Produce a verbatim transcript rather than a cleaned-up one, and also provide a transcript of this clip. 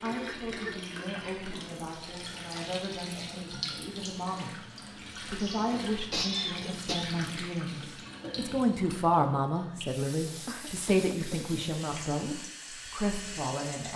I have spoken to you very openly about this than I have ever done to anyone, even to Mama, because I have wished to make you understand my feelings. It's going too far, Mama, said Lily, to say that you think we shall not go. Crestfallen and